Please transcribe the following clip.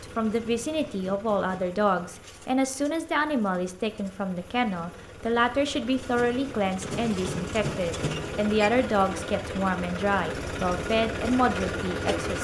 from the vicinity of all other dogs, and as soon as the animal is taken from the kennel, the latter should be thoroughly cleansed and disinfected, and the other dogs kept warm and dry, well fed, and moderately exercised.